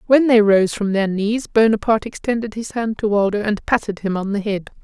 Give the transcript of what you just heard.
When they rose from their knees, Bonaparte extended his hand to Waldo and patted him on the head.